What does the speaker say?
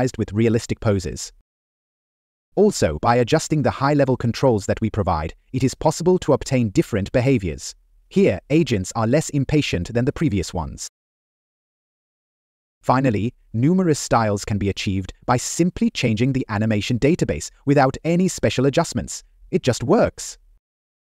with realistic poses. Also, by adjusting the high-level controls that we provide, it is possible to obtain different behaviors. Here, agents are less impatient than the previous ones. Finally, numerous styles can be achieved by simply changing the animation database without any special adjustments. It just works.